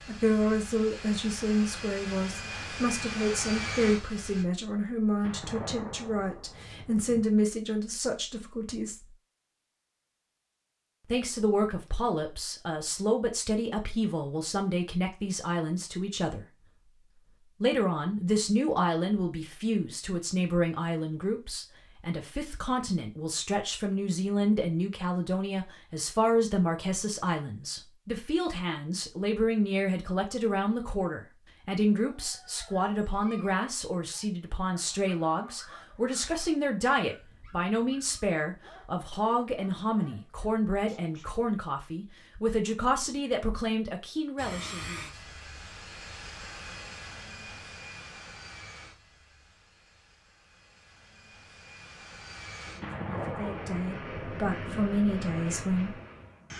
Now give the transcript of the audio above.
A girl, as she saw Miss Grey was, must have had some very pressing matter on her mind to attempt to write and send a message under such difficulties. Thanks to the work of polyps, a slow but steady upheaval will someday connect these islands to each other. Later on, this new island will be fused to its neighboring island groups, and a fifth continent will stretch from New Zealand and New Caledonia as far as the Marquesas Islands. The field hands laboring near had collected around the quarter, and in groups, squatted upon the grass or seated upon stray logs, were discussing their diet, by no means spare, of hog and hominy, cornbread and corn coffee, with a jocosity that proclaimed a keen relish of these. That day, but for many days when